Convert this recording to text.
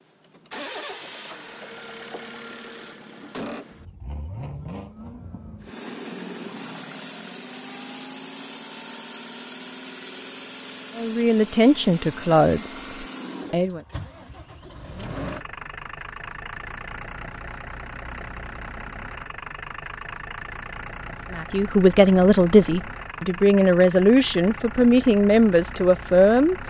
No real attention to clothes. Edwin. Matthew, who was getting a little dizzy, to bring in a resolution for permitting members to affirm